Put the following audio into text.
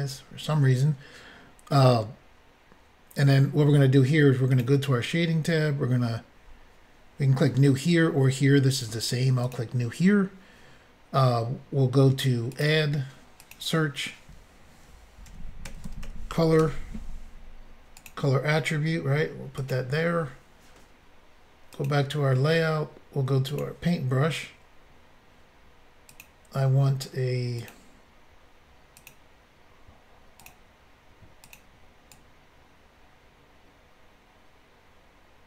for some reason. And then what we're going to do here is we're going to go to our shading tab. We can click new here or here. This is the same. I'll click new here. We'll go to add, search, color attribute, right? We'll put that there. Go back to our layout. We'll go to our paintbrush. I want a